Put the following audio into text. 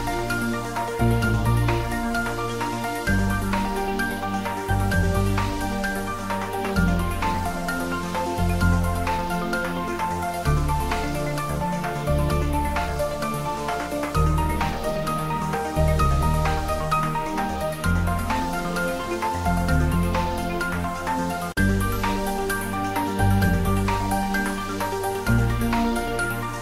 (no speech)